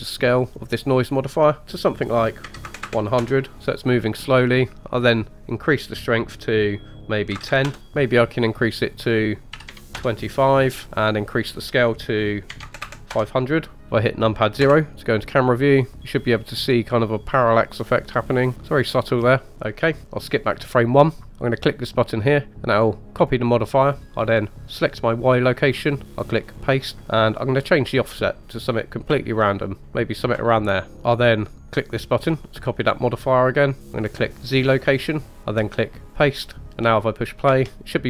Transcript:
the scale of this noise modifier to something like 100, so it's moving slowly. I'll then increase the strength to maybe 10. Maybe I can increase it to 25 and increase the scale to 500. If I hit numpad 0 to go into camera view, you should be able to see kind of a parallax effect happening. It's very subtle there. Okay, I'll skip back to frame 1. I'm going to click this button here and I'll copy the modifier. I'll then select my Y location, I'll click paste, and I'm going to change the offset to something completely random, maybe something around there. I'll then click this button to copy that modifier again. I'm going to click Z location, I'll then click paste, and now if I push play, it should be